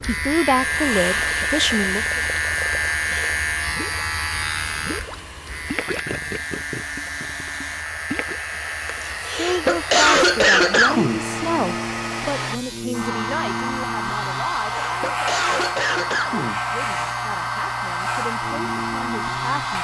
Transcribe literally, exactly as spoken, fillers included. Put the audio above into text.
He threw back the lid. The fisherman looked. They were faster than rain and snow, but when it came to be night and you had not arrived, wouldn't that a hackman could impose upon his passenger